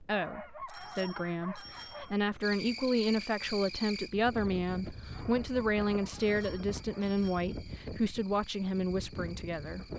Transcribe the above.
"Oh," said Graham, and after an equally ineffectual attempt at the other man, went to the railing and stared at the distant men in white, who stood watching him and whispering together.